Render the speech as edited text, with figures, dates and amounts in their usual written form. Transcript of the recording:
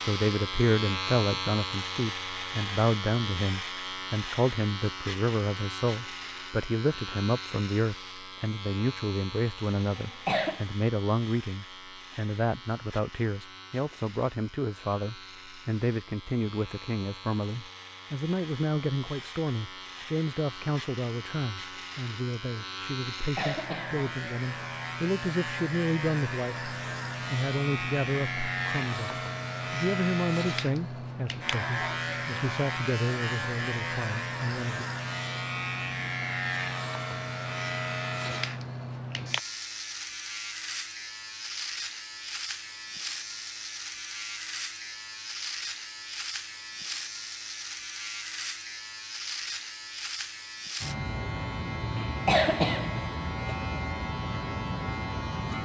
So David appeared and fell at Jonathan's feet, and bowed down to him, and called him the preserver of his soul; but he lifted him up from the earth, and they mutually embraced one another, and made a long greeting, and that not without tears. He also brought him to his father, and David continued with the king as formerly. As the night was now getting quite stormy, James Duff counseled our return, and we obeyed. She was a patient, diligent woman, who looked as if she had nearly done with life, and had only to gather up the crumbs of it. "Did you ever hear my mother sing?" asked Sophie, as we sat together over her little fire on one of the